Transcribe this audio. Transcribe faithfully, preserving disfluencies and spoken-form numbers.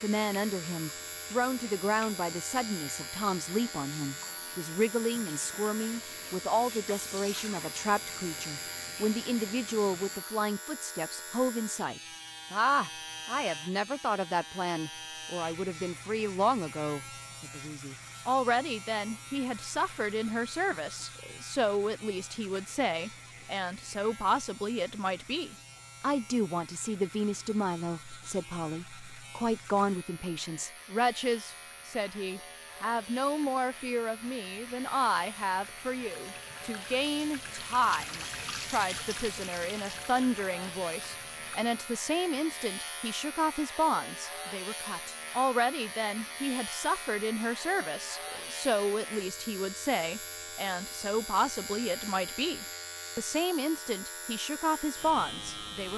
The man under him, thrown to the ground by the suddenness of Tom's leap on him, was wriggling and squirming with all the desperation of a trapped creature when the individual with the flying footsteps hove in sight. Ah, I have never thought of that plan, or I would have been free long ago, said the Woozy. Already, then, he had suffered in her service, so at least he would say, and so possibly it might be. I do want to see the Venus de Milo, said Polly, quite gone with impatience. Wretches, said he, have no more fear of me than I have for you. To gain time, cried the prisoner in a thundering voice, and at the same instant he shook off his bonds. They were cut. Already, then, he had suffered in her service, so at least he would say, and so possibly it might be. The same instant he shook off his bonds. They were